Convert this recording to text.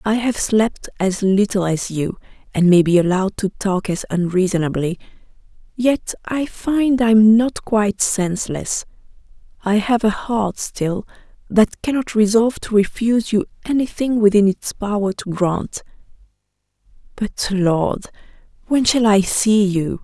I have slept as little as you, and may be allowed to talk as unreasonably, yet I find I'm not quite senseless. I have a heart still that cannot resolve to refuse you anything within its power to grant. But, Lord, when shall I see you?